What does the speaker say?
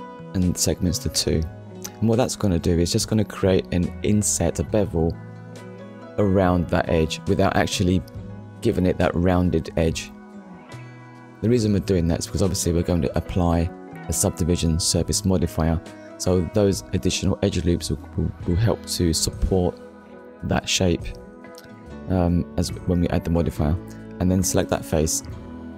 and segments to 2. And what that's going to do is just going to create an inset, a bevel around that edge without actually giving it that rounded edge. The reason we're doing that is because obviously we're going to apply a subdivision surface modifier, so those additional edge loops will help to support that shape as when we add the modifier. And then select that face